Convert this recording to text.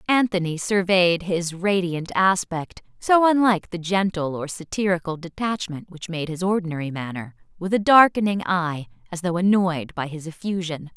Anthony surveyed his radiant aspect, so unlike the gentle or satirical detachment which made his ordinary manner, with a darkening eye, as though annoyed by his effusion.